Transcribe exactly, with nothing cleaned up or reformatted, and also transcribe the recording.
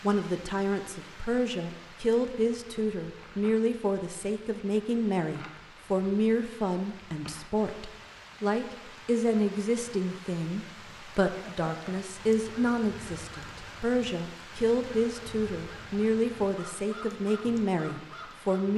One of the tyrants of Persia killed his tutor merely for the sake of making merry, for mere fun and sport. Light is an existing thing, but darkness is non-existent. Persia killed his tutor merely for the sake of making merry, for